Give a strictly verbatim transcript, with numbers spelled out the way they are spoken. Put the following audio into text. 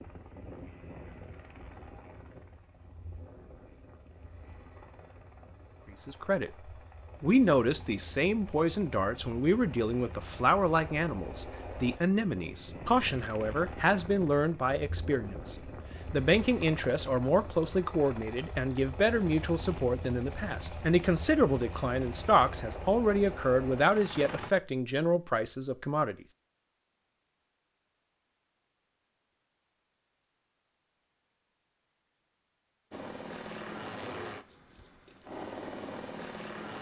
Increases credit. We noticed these same poison darts when we were dealing with the flower-like animals, the anemones. Caution, however, has been learned by experience. The banking interests are more closely coordinated and give better mutual support than in the past, and a considerable decline in stocks has already occurred without as yet affecting general prices of commodities.